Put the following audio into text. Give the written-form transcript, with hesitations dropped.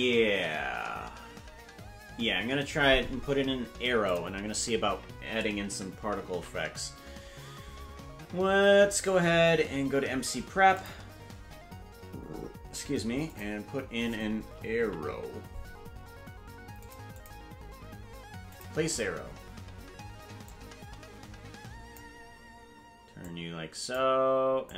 Yeah, I'm gonna try it and put in an arrow, and I'm gonna see about adding in some particle effects. Let's go ahead and go to MC Prep, excuse me, and put in an arrow. Place arrow. Turn you like so,